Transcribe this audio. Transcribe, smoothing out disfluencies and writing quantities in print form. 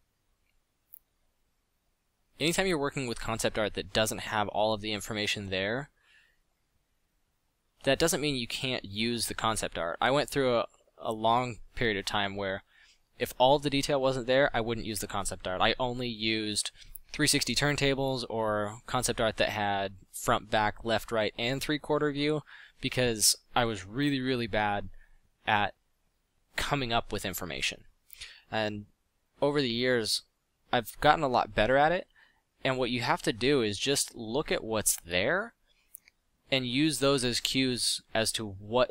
Anytime you're working with concept art that doesn't have all of the information there, that doesn't mean you can't use the concept art. I went through a long period of time where if all of the detail wasn't there, I wouldn't use the concept art. I only used 360 turntables or concept art that had front, back, left, right, and 3/4 view because I was really, really bad at coming up with information. And over the years, I've gotten a lot better at it, and what you have to do is just look at what's there and use those as cues as to what